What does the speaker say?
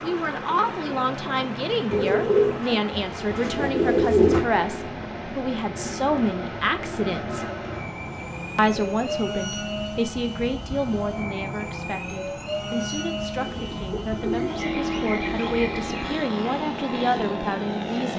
You were an awfully long time getting here, Nan answered, returning her cousin's caress. But we had so many accidents. Eyes are once opened, they see a great deal more than they ever expected, and soon it struck the king that the members of his court had a way of disappearing one after the other without any reason.